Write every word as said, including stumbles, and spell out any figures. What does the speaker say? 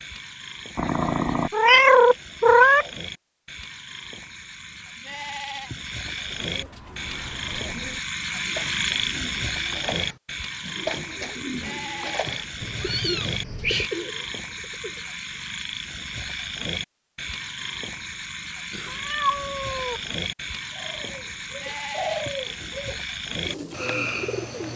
(no speech)